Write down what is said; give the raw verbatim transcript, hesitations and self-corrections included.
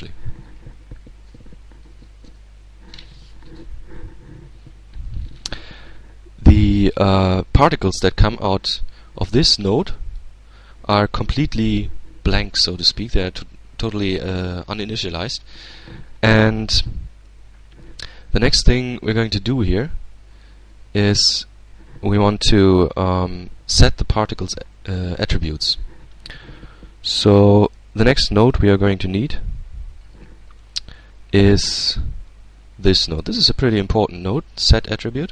The uh, particles that come out of this node are completely blank, so to speak. They are t totally uh, uninitialized. And the next thing we're going to do here is we want to um, set the particles uh, attributes. So the next node we are going to need is this node. This is a pretty important node, set attribute.